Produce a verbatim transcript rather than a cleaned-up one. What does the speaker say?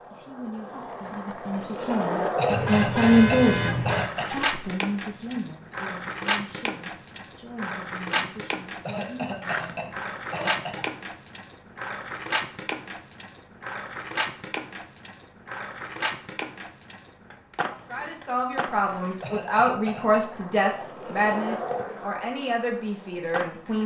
If you and your husband never came to terms, my son and daughter, Captain and Missus Lennox would, I am sure, join her in their division of the income. Try to solve your problems without recourse to death, madness, or any other beefeater in Queen